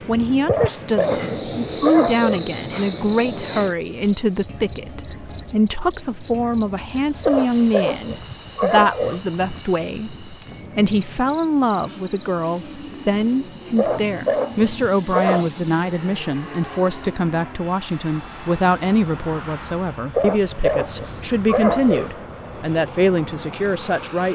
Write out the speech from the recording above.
When he understood this, he flew down again in a great hurry into the thicket, and took the form of a handsome young man. That was the best way. And he fell in love with a girl then and there. Mr. O'Brien was denied admission and forced to come back to Washington without any report whatsoever. Previous pickets should be continued, and that failing to secure such right